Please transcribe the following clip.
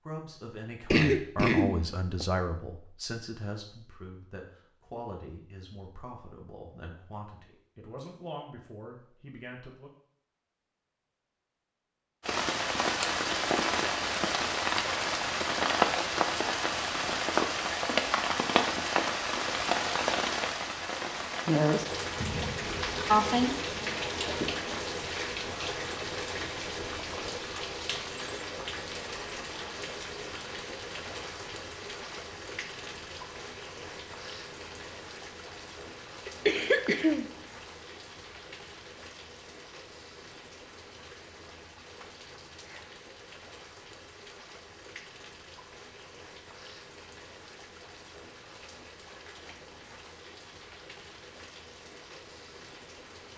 Grubs of any kind are always undesirable, since it has been proved that quality is more profitable than quantity. It wasn't long before he began to look. Yes. Often.